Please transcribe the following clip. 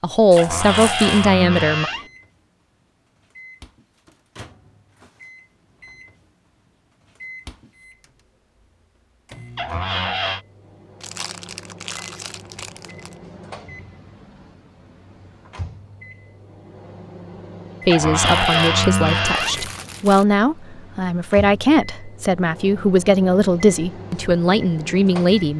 A hole several feet in diameter. Phases upon which his life touched. Well now, I'm afraid I can't, said Matthew, who was getting a little dizzy. To enlighten the dreaming lady,